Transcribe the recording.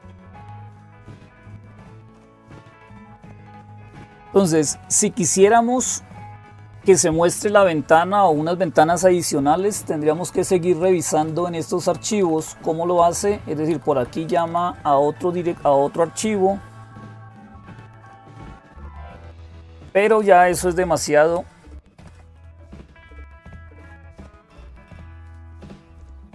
Entonces, si quisiéramos que se muestre la ventana o unas ventanas adicionales, tendríamos que seguir revisando en estos archivos cómo lo hace. Es decir, por aquí llama a otro archivo, pero ya eso es demasiado.